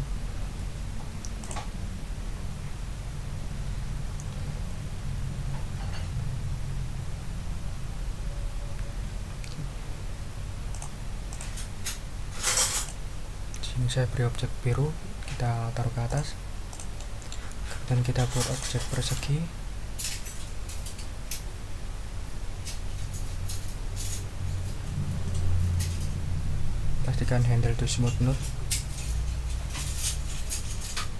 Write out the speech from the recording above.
Sini saya beri objek biru, kita taruh ke atas. Dan kita buat objek persegi. Pastikan handle to smooth node.